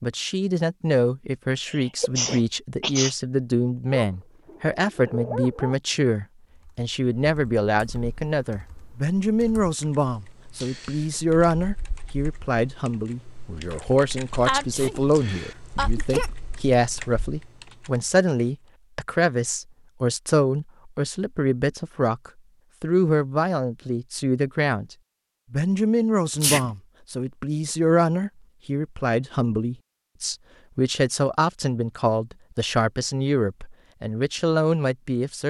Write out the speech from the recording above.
but she did not know if her shrieks would reach the ears of the doomed man. Her effort might be premature, and she would never be allowed to make another. "Benjamin Rosenbaum, so it please your honor," he replied humbly. "Will your horse and cart be safe alone here, do you think?" he asked roughly, when suddenly a crevice, or stone, or slippery bit of rock threw her violently to the ground. "Benjamin Rosenbaum, so it please your honor," he replied humbly, which had so often been called the sharpest in Europe, and which alone might be of service